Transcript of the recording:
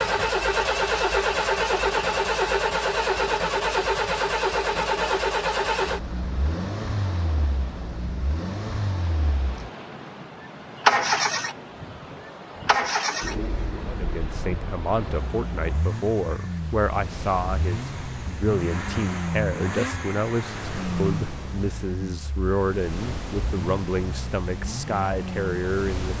Against Saint Amant a fortnight before, where I saw his brilliantine hair just when I was old Mrs. Riordan with the rumbling stomach Skye Terrier in the